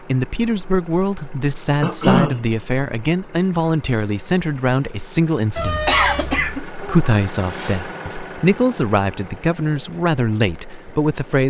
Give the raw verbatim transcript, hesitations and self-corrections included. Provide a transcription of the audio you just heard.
In the Petersburg world, this sad side of the affair again involuntarily centered around a single incident. Kutaisov's death. Nichols arrived at the governor's rather late, but with the phrase,